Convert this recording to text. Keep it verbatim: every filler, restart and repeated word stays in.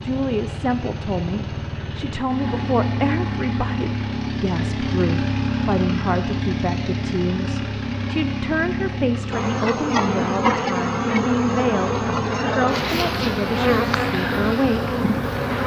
Julia Semple told me. She told me before everybody," gasped Ruth, fighting hard to keep back the tears. She turned her face toward the open window all the time, and being veiled, the girls could not see whether she was asleep or awake.